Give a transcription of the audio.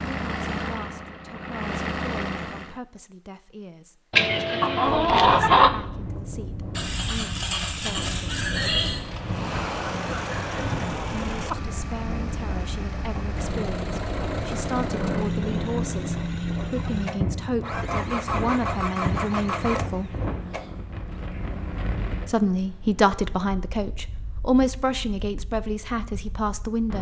Minutes had passed that her cries had fallen upon purposely deaf ears. She sank back into the seat, In the most despairing terror she had ever experienced, she started toward the lead horses, hoping against hope that at least one of her men had remained faithful. Suddenly, he darted behind the coach, almost brushing against Beverly's hat as he passed the window.